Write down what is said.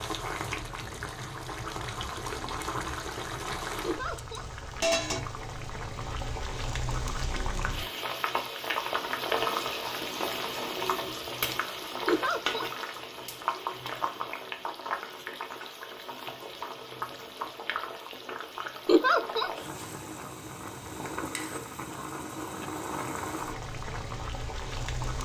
(no speech)